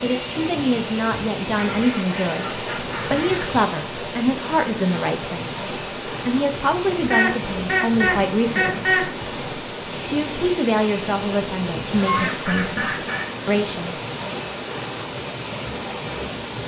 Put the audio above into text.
It is true that he has not yet done anything good, but he is clever, and his heart is in the right place, and he has probably begun to paint only quite recently. Do please avail yourself of a Sunday to make his acquaintance. Gracian.